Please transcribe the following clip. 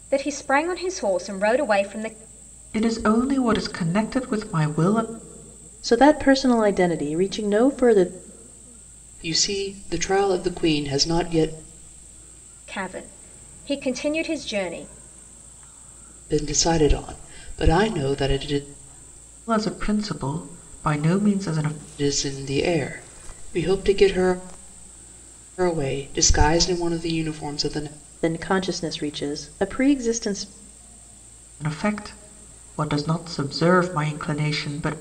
that he sprang on his horse and rode away from the... It is only what is connected with my will and... So that personal identity, reaching no further... You see, the trial of the Queen has not yet... Cavern. He continued his journey. Been decided on, but I know that it is... As a principle, by no means as an... It is in the air. We hope to get her away, disguised in one of the uniforms of the... Then consciousness reaches a pre-existence... In effect, what does not subserve my inclination, but